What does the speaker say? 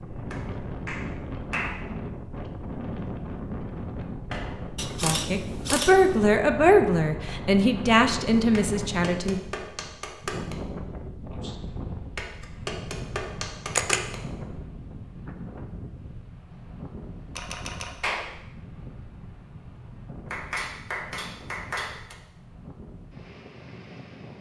Okay. A burglar! A burglar! And he dashed into Mrs. Chatterton.